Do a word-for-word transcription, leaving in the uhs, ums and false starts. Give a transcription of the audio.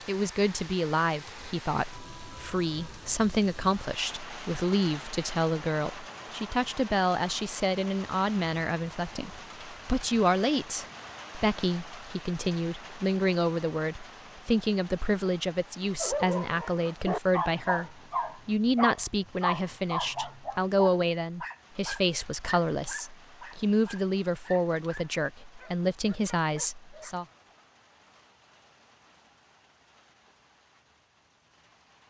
It was good to be alive, he thought. Free, something accomplished, with leave to tell a girl. She touched a bell as she said in an odd manner of inflecting, "But you are late." "Becky," he continued, lingering over the word, thinking of the privilege of its use as an accolade conferred by her, "you need not speak when I have finished. I'll go away then." His face was colorless. He moved the lever forward with a jerk, and lifting his eyes, saw